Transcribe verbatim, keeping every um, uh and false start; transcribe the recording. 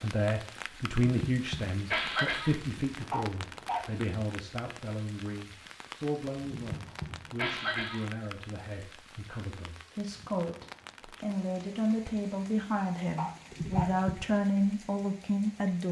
and there, between the huge stems, not fifty feet before them, they beheld a stout fellow in green, sword blown as well, who instantly drew an arrow to the head and covered them. His coat, and laid it on the table behind him, without turning or looking at Dor.